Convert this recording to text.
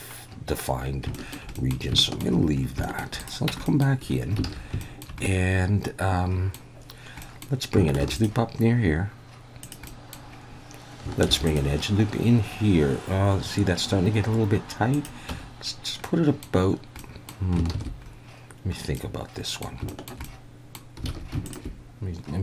defined region, so I'm going to leave that. So let's come back in, and let's bring an edge loop up near here. Let's bring an edge loop in here. See, that's starting to get a little bit tight. Let's just put it about, let me think about this one. Let me